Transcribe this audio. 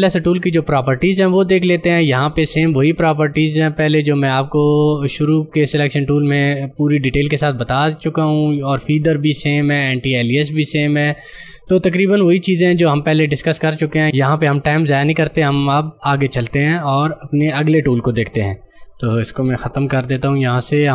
ऐसे टूल की जो प्रॉपर्टीज़ हैं वो देख लेते हैं। यहाँ पे सेम वही प्रॉपर्टीज़ हैं पहले जो मैं आपको शुरू के सिलेक्शन टूल में पूरी डिटेल के साथ बता चुका हूँ, और फीदर भी सेम है, एंटी एलियस भी सेम है, तो तकरीबन वही चीज़ें हैं जो हम पहले डिस्कस कर चुके हैं। यहाँ पे हम टाइम ज़ाया नहीं करते, हम अब आगे चलते हैं और अपने अगले टूल को देखते हैं। तो इसको मैं ख़त्म कर देता हूँ यहाँ से।